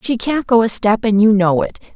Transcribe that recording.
She can't go a step and you know it.